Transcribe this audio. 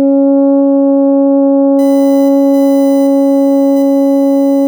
(no speech)